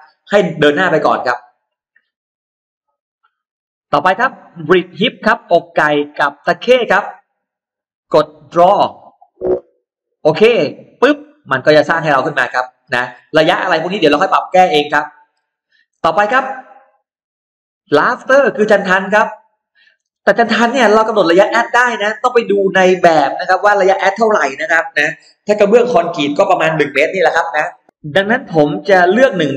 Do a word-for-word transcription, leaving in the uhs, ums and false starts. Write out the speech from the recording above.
ให้เดินหน้าไปก่อนครับต่อไปครับบริดฮิปครับอกไก่กับตะเข้ครับกด draw โอเคปึ๊บมันก็จะสร้างให้เราขึ้นมาครับนะระยะอะไรพวกนี้เดี๋ยวเราค่อยปรับแก้เองครับต่อไปครับ laughter คือจันทันครับแต่จันทันเนี่ยเรากำหนดระยะแอดได้นะต้องไปดูในแบบนะครับว่าระยะแอดเท่าไหร่นะครับนะถ้ากระเบื้องคอนกรีตก็ประมาณหนึ่งเมตรนี่แหละครับนะดังนั้นผมจะเลือกหนึ่ง